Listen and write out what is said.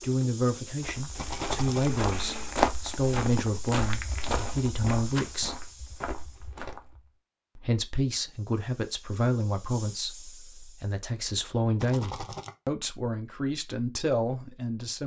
During the verification, 2 labourers stole a measure of grain and hid it among bricks. Hence peace and good habits prevail in my province, and the taxes flowing daily. Notes were increased until, in December